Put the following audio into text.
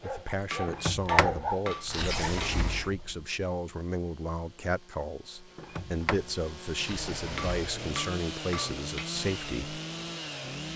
with a passionate song of bullets, and Ebeneshi shrieks of shells were mingled loud cat calls and bits of facetious advice concerning places of safety.